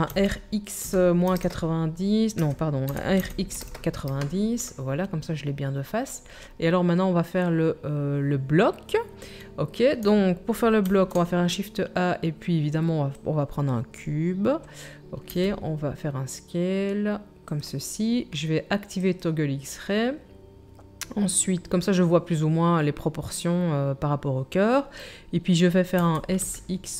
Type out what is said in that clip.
Un RX-90, non pardon, un RX-90, voilà, comme ça je l'ai bien de face. Et alors maintenant on va faire le bloc. Ok, donc pour faire le bloc, on va faire un Shift A et puis évidemment on va prendre un cube. Ok, on va faire un scale comme ceci. Je vais activer Toggle X-Ray. Ensuite, comme ça je vois plus ou moins les proportions par rapport au cœur. Et puis je vais faire un SX